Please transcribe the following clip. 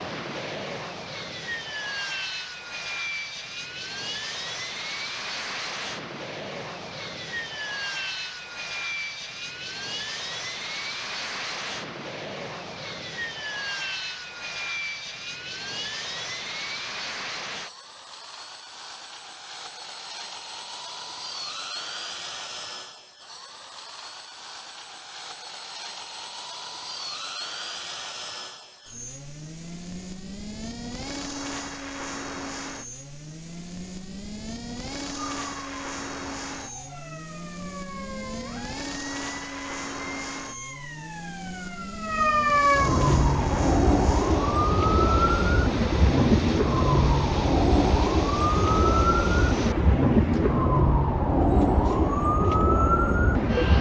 (no speech)